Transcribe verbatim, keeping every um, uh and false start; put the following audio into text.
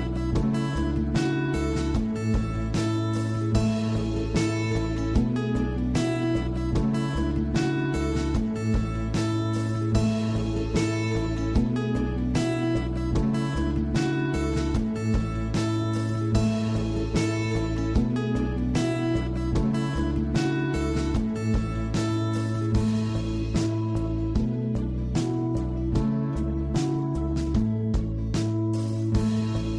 (no speech)